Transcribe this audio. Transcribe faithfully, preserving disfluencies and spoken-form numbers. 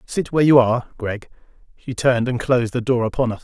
"Sit where you are, Greg." She turned and closed the door upon us.